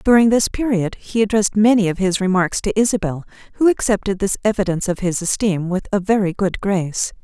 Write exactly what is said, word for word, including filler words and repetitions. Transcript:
During this period, he addressed many of his remarks to Isabel, who accepted this evidence of his esteem with a very good grace.